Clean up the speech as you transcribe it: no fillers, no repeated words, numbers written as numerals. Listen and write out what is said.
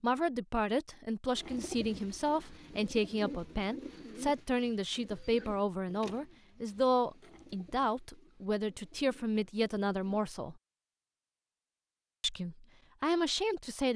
Mavra departed, and Plushkin, seating himself and taking up a pen, sat turning the sheet of paper over and over, as though in doubt whether to tear from it yet another morsel. Plushkin: I am ashamed to say